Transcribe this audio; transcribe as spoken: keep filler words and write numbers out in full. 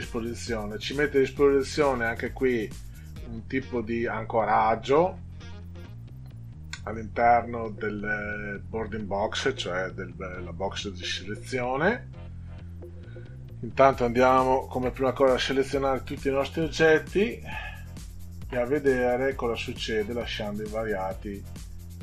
disposizione. Ci mette a disposizione anche qui un tipo di ancoraggio all'interno del boarding box, cioè della box di selezione. Intanto andiamo come prima cosa a selezionare tutti i nostri oggetti e a vedere cosa succede lasciando invariati